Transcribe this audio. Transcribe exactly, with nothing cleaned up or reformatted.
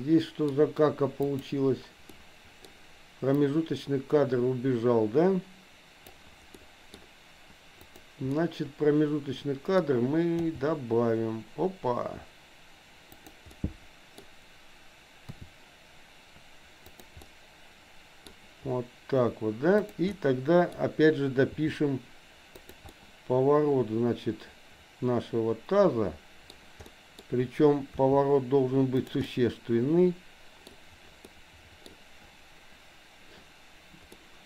Здесь что за кака получилось? Промежуточный кадр убежал, да? Значит, промежуточный кадр мы добавим. Опа! Вот так вот, да? И тогда опять же допишем поворот, значит, нашего таза. Причем поворот должен быть существенный.